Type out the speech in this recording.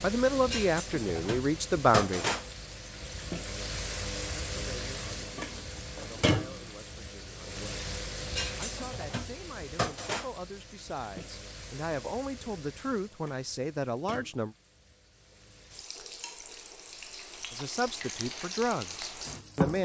By the middle of the afternoon, we reached the boundary. I saw that same item and several others besides, and I have only told the truth when I say that a large number is a substitute for drugs. The man